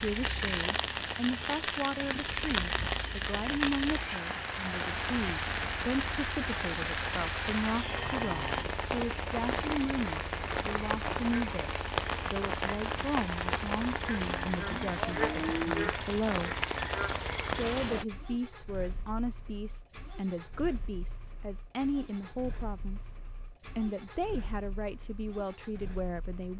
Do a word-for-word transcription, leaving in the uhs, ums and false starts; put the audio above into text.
Here was shade, and the fresh water of a spring that, gliding among the turf under the trees, thence precipitated itself from rock to rock, till its dashing murmurs were lost in the abyss, though its white foam was long seen amid the darkness of the pools below. Declared that his beasts were as honest beasts and as good beasts as any in the whole province, and that they had a right to be well treated wherever they